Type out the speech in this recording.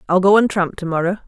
I'll go on tramp tomorrow.